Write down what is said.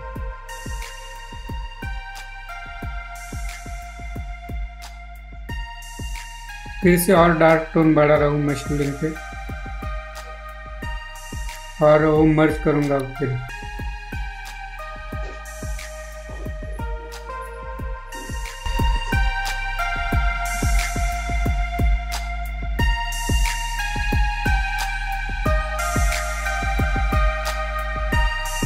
फिर से और डार्क टोन बढ़ा रहा हूँ मैं शेडिंग पे और वो मर्ज करूँगा फिर।